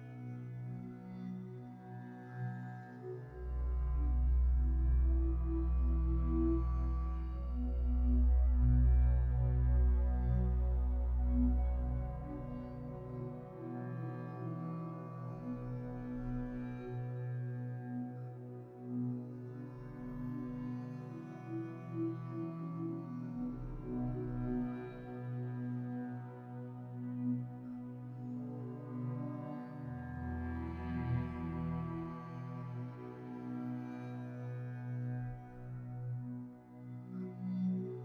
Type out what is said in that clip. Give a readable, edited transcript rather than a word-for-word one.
(no speech)